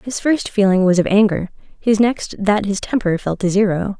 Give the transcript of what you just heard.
His first feeling was of anger, his next that his temper fell to 0.